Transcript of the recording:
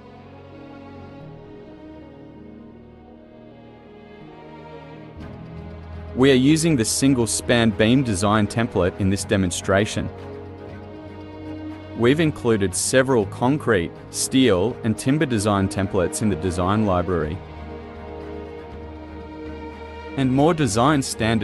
We are using the single span beam design template in this demonstration. We've included several concrete, steel, and timber design templates in the design library, and more design standards